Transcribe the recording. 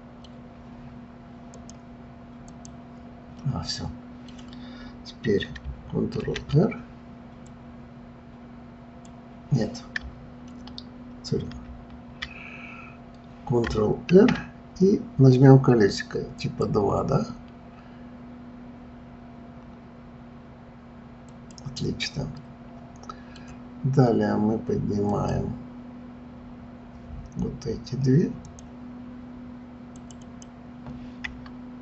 Все. Теперь Ctrl-R. Нет. Ctrl-R и нажмем колесико. Типа 2, да? Отлично. Далее мы поднимаем вот эти две.